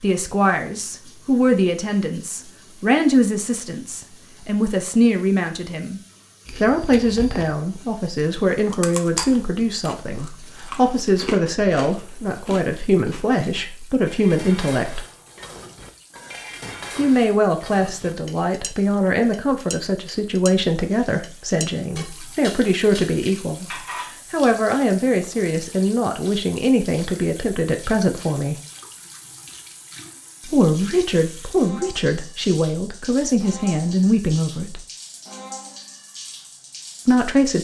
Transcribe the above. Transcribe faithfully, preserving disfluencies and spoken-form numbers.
The esquires, who were the attendants, ran to his assistance, and with a sneer remounted him. There are places in town, offices, where inquiry would soon produce something. Offices for the sale, not quite of human flesh, but of human intellect. You may well class the delight, the honor, and the comfort of such a situation together, said Jane. They are pretty sure to be equal. However, I am very serious in not wishing anything to be attempted at present for me. Poor Richard, poor Richard, she wailed, caressing his hand and weeping over it. Not trace it